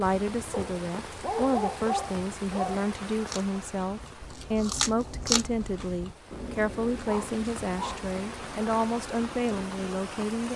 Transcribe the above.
lighted a cigarette, one of the first things he had learned to do for himself, and smoked contentedly, carefully placing his ashtray and almost unfailingly locating the